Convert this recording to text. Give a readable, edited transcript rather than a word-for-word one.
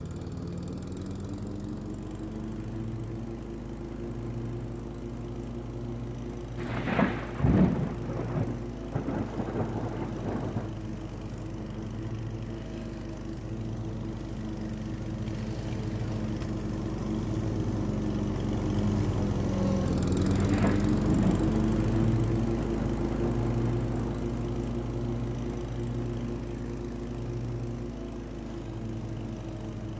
(no speech)